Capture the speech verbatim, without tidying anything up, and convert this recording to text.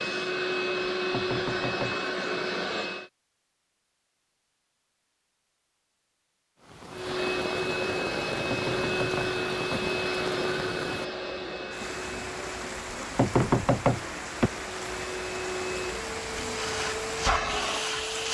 (no speech)